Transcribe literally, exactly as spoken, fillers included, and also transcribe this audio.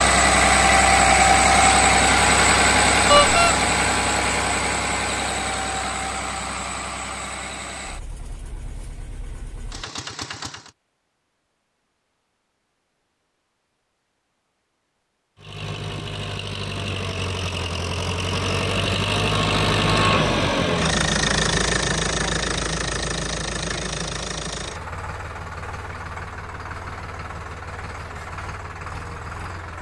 (no speech)